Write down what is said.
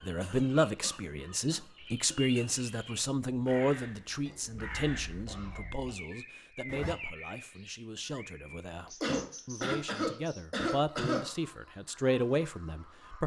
There have been love experiences that were something more than the treats and attentions and proposals that made up her life when she was sheltered over there. Relation together, but Belinda Seifert had strayed away from them.